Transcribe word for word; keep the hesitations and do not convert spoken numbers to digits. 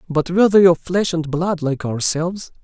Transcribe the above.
But were they of flesh and blood like ourselves?